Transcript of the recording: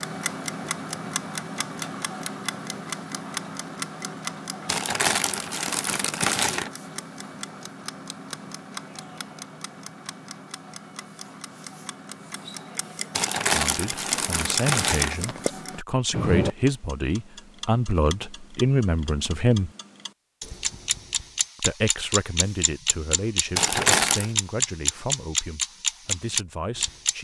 On the same occasion, to consecrate his body and blood in remembrance of him. The ex recommended it to her ladyship to abstain gradually from opium, and this advice she